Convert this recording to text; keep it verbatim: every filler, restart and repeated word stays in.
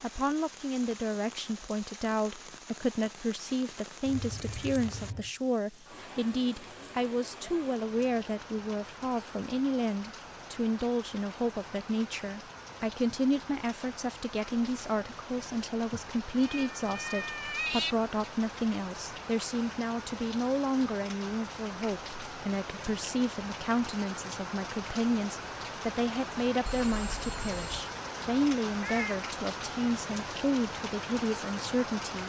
Upon looking in the direction pointed out, I could not perceive the faintest appearance of the shore. Indeed, I was too well aware that we were far from any land to indulge in a hope of that nature. I continued my efforts after getting these articles until I was completely exhausted, but brought up nothing else. There seemed now to be no longer any room for hope, and I could perceive in the countenances of my companions that they had made up their minds to perish. Vainly endeavoured to obtain some clue to the hideous uncertainty